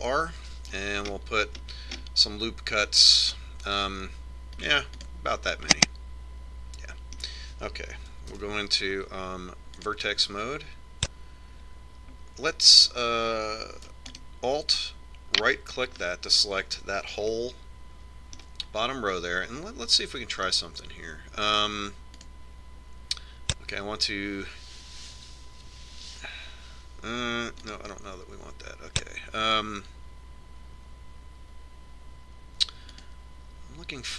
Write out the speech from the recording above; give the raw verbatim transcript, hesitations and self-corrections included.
R, and we'll put some loop cuts, um, yeah, about that many. Yeah. Okay, we'll go into um, vertex mode. Let's uh, Alt right click that to select that whole bottom row there, and let, let's see if we can try something here. Um, okay, I want to uh, no, I don't know that we want that. Okay, um, I'm looking for